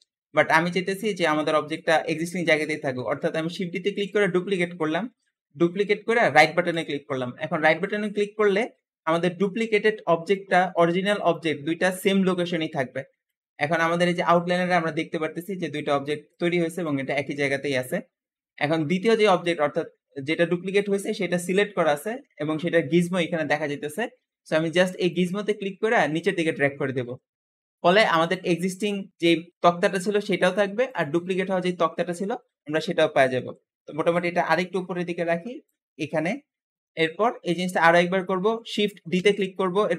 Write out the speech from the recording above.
But আমি চাইতেছি যে আমাদের অবজেক্টটা এক্সিস্টিং জায়গাতেই থাকুক, অর্থাৎ আমি শিফট ডিতে ক্লিক করে ডুপ্লিকেট করলাম, ডুপ্লিকেট করে রাইট বাটনে ক্লিক করলাম। এখন রাইট বাটনে ক্লিক করলে আমাদের ডুপ্লিকেটেড অবজেক্টটা অরিজিনাল অবজেক্ট দুইটা সেম লোকেশনেই থাকবে। এখন আমাদের এই যে আউটলাইনারে আমরা দেখতে পারতেছি যে দুইটা অবজেক্ট তৈরি হয়েছে এবং এটা একই জায়গাতেই আছে। এখন দ্বিতীয় যে অবজেক্ট অর্থাৎ যেটা ডুপ্লিকেট হয়েছে সেটা সিলেক্ট করা আছে এবং সেটা গিজমো এখানে দেখা যাইতেছে। সো আমি জাস্ট এই গিজমোতে ক্লিক করে নিচের দিকে ড্র্যাগ করে দেব, ফলে আমাদের এক্সিস্টিং যে তক্তাটা ছিল সেটাও থাকবে আর ডুপ্লিকেট হওয়া যে তক্তাটা ছিল আমরা সেটাও পেয়ে যাব। তো মোটামুটি এটা আরেকটু উপরের দিকে রাখি এখানে। এরপর এই জিনিসটা আরো একবার করব, শিফট ডিতে ক্লিক করব,